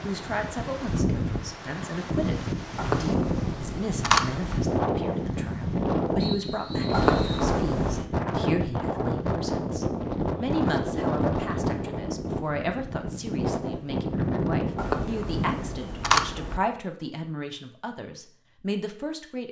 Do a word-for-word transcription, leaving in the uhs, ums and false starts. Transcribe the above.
who's tried several unscathed offense and acquitted. Indeed, his innocence manifestly appeared at the trial, but he was brought back again for his fees. Here he hath lain ever since. Many months, however, passed after this before I ever thought seriously of making her my wife. I knew the accident which deprived her of the admiration of others made the first great